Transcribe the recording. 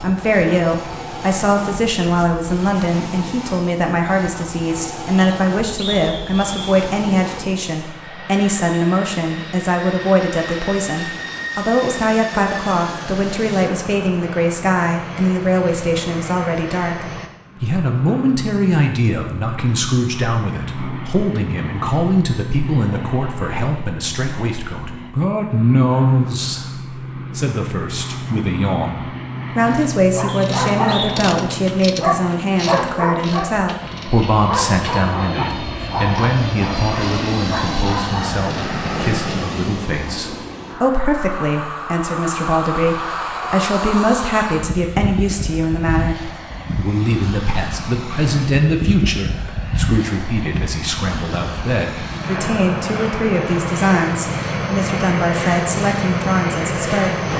I'm very ill. I saw a physician while I was in London, and he told me that my heart is diseased, and that if I wish to live, I must avoid any agitation, any sudden emotion, as I would avoid a deadly poison. Although it was now yet 5 o'clock, the wintry light was fading in the grey sky, and in the railway station it was already dark. He had a momentary idea of knocking Scrooge down with it, holding him and calling to the people in the court for help and a straight waistcoat. "God knows," said the first, with a yawn. Round his waist he wore the chamois leather belt which he had made with his own hands at the Clarendon Hotel. Poor Bob sat down in it, and when he had thought a little and composed himself, kissed the little face. "Oh, perfectly," answered Mr. Balderby. "I shall be most happy to be of any use to you in the matter." "We'll live in the past, the present, and the future," Scrooge repeated as he scrambled out of bed. "Retain 2 or 3 of these designs," Mr. Dunbar said, selecting the drawings as he spoke.